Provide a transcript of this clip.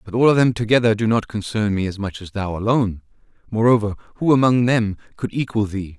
But all of them together do not concern me as much as thou alone. Moreover, who among them could equal thee?